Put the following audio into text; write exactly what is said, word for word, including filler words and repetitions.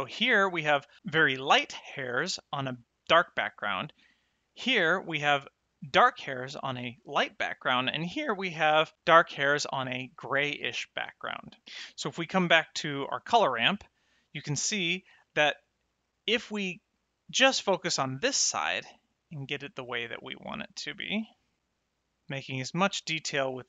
Here we have very light hairs on a dark background. Here we have dark hairs on a light background, and here we have dark hairs on a grayish background. So if we come back to our color ramp, you can see that if we just focus on this side and get it the way that we want it to be, making as much detail with